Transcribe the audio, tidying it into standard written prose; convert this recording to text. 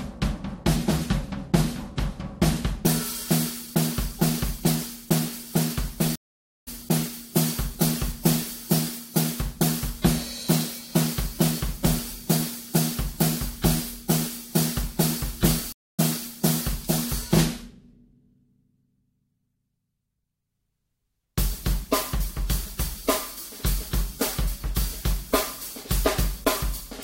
(no speech)